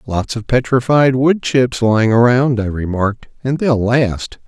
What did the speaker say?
"Lots of petrified wood chips lying around," I remarked, "and they'll last."